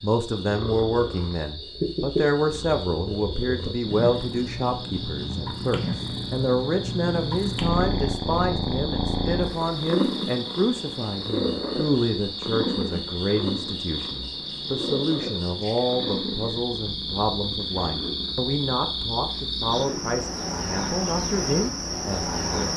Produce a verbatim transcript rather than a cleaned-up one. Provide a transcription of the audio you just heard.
Most of them were working men, but there were several who appeared to be well-to-do shopkeepers and clerks, and the rich men of his time despised him and spit upon him and crucified him. Truly, the church was a great institution, the solution of all the puzzles and problems of life. Are we not taught to follow Christ's example, Doctor Vince?